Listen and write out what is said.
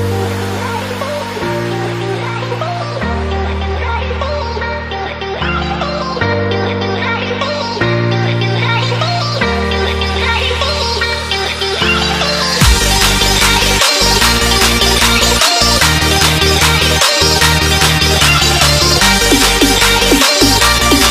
(no speech)